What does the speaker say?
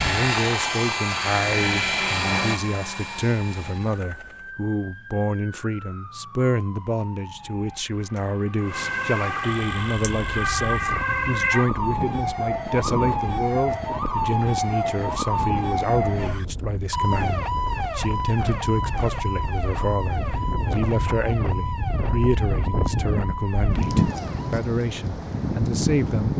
Mabel spoke in high and enthusiastic terms of her mother, who, born in freedom, spurned the bondage to which she was now reduced. "Shall I create another like yourself, whose joint wickedness might desolate the world?" The generous nature of Safie was outraged by this command. She attempted to expostulate with her father, but he left her angrily, reiterating his tyrannical mandate. Adoration, and to save them